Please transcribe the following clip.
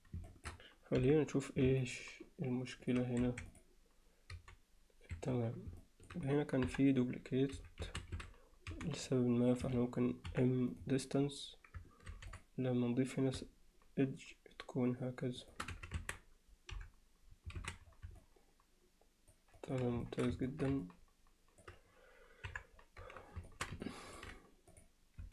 خلينا نشوف ايش المشكلة هنا. تمام، هنا كان في دوبليكيت لسبب ما، فاحنا ممكن m distance لما نضيف هنا edge تكون هكذا. تمام، ممتاز جدا.